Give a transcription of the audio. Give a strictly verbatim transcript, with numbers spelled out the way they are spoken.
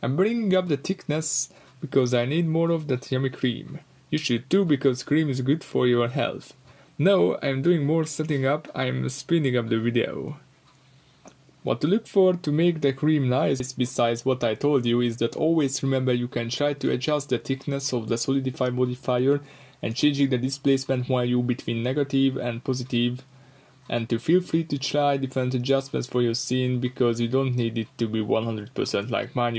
I'm bringing up the thickness because I need more of that yummy cream. You should too, because cream is good for your health. No, I'm doing more setting up, I'm speeding up the video. What to look for to make the cream nice, besides what I told you, is that always remember you can try to adjust the thickness of the solidify modifier and changing the displacement value between negative and positive, and to feel free to try different adjustments for your scene, because you don't need it to be one hundred percent like mine.